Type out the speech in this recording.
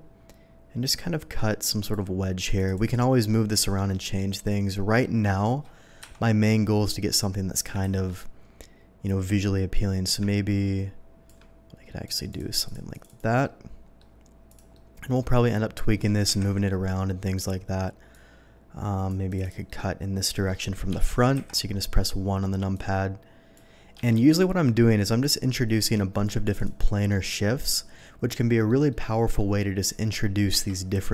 and just kind of cut some sort of wedge here. We can always move this around and change things. Right now, my main goal is to get something that's kind of, you know, visually appealing. So maybe what I could actually do is something like that. And we'll probably end up tweaking this and moving it around and things like that. Maybe I could cut in this direction from the front. So you can just press 1 on the numpad. And usually what I'm doing is I'm just introducing a bunch of different planar shifts, which can be a really powerful way to just introduce these different